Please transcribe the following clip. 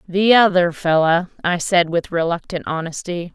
"The other fella," I said with reluctant honesty.